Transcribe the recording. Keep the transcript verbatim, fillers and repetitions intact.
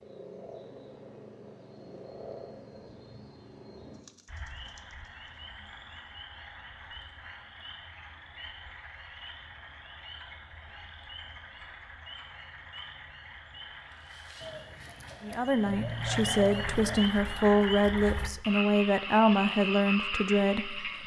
The other night, she said, twisting her full red lips in a way that Alma had learned to dread,